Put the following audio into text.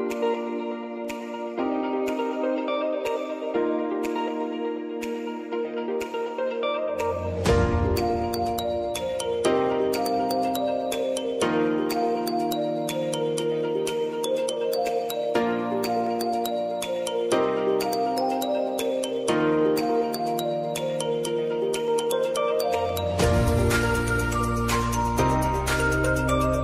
(no speech)